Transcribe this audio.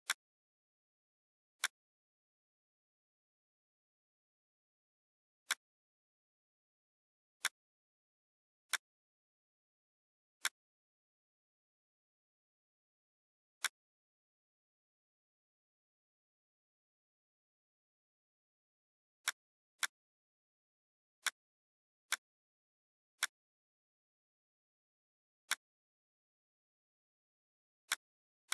(no speech)